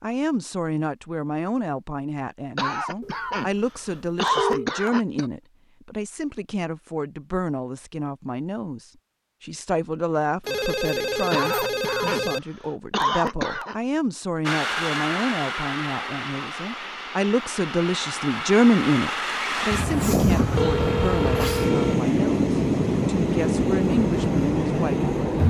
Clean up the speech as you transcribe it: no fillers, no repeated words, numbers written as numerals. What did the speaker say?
I am sorry not to wear my own alpine hat, Aunt Hazel. I look so deliciously German in it, but I simply can't afford to burn all the skin off my nose." She stifled a laugh of prophetic triumph and sauntered over to Beppo. "I am sorry not to wear my own alpine hat, Aunt Hazel. I look so deliciously German in it, but I simply can't afford to burn all the skin off my nose." Two guests were an Englishman and his wife,